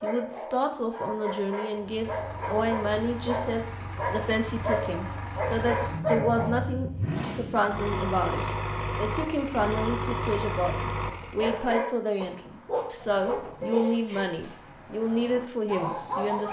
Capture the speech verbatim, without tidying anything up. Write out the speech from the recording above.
He would start off on the journey and give away money just as the fancy took him, so that there was nothing surprising about it. They took him finally to a pleasure garden, where he paid for their entrance. So, you will need money. You will need it for him. Do you understand?